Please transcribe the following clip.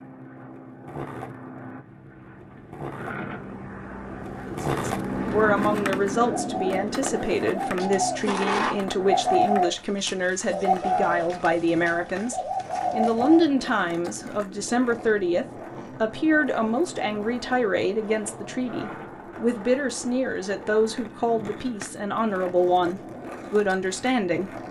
were among the results to be anticipated from this treaty into which the English commissioners had been beguiled by the Americans. In the London Times of December 30th appeared a most angry tirade against the treaty, with bitter sneers at those who called the peace an honorable one, good understanding,